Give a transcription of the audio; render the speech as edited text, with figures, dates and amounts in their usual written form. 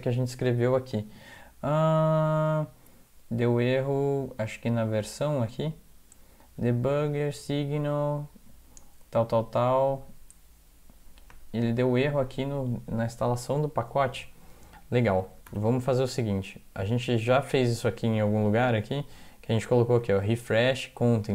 que a gente escreveu aqui. Deu erro, acho que na versão aqui. Debugger, signal, tal. Ele deu erro aqui na instalação do pacote. Legal, vamos fazer o seguinte. A gente já fez isso aqui em algum lugar aqui, que a gente colocou aqui, ó, refresh content.